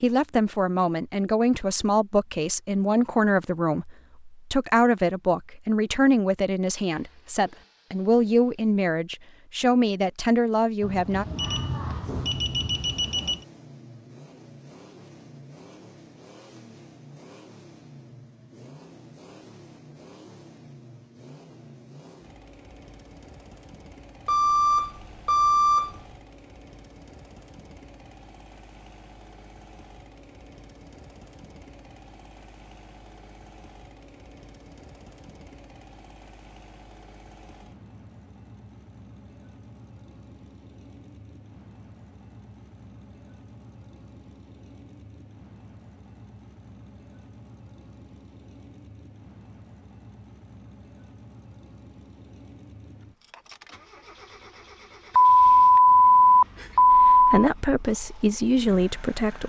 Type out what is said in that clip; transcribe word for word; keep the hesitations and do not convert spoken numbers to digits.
He left them for a moment, and going to a small bookcase in one corner of the room, took out of it a book, and returning with it in his hand, said, "And will you, in marriage, show me that tender love you have not..." And that purpose is usually to protect